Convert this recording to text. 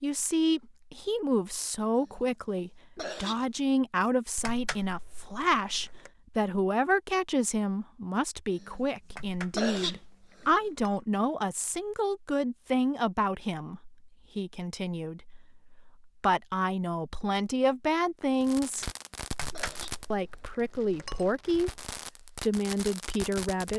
You see, he moves so quickly, dodging out of sight in a flash, that whoever catches him must be quick indeed. I don't know a single good thing about him, he continued, but I know plenty of bad things. Like prickly Porky? Demanded Peter Rabbit.